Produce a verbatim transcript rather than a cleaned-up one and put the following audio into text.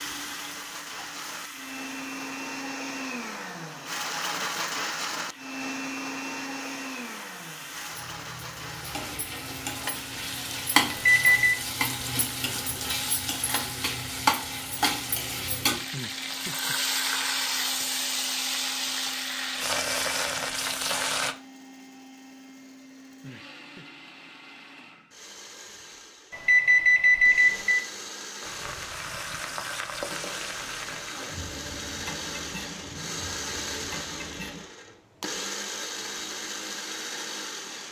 (no speech)